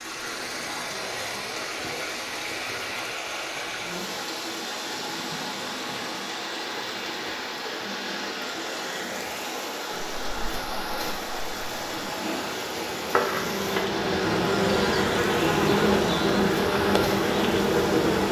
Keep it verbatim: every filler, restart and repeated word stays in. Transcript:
(no speech)